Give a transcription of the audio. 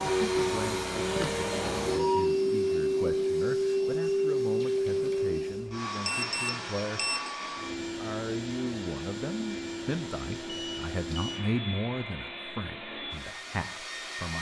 Eager questioner, but after a moment's hesitation, he ventured to inquire, "Are you one of them?" "Didn't I? I had not made more than £1.50 from